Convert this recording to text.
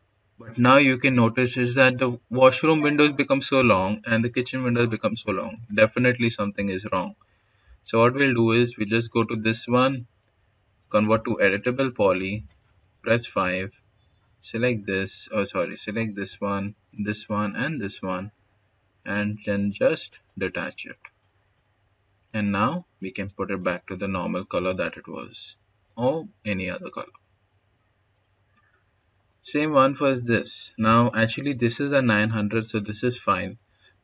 But now you can notice is that the washroom windows become so long and the kitchen windows become so long. Definitely something is wrong. So what we'll do is we just go to this one, convert to editable poly, press 5, select this, select this one, and this one, and then just detach it. And now we can put it back to the normal color that it was, or any other color. Same one for this. Now actually this is a 900, so this is fine.